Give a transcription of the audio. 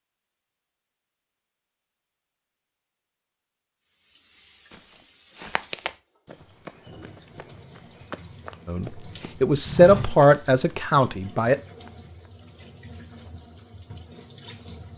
It was set apart as a county by it.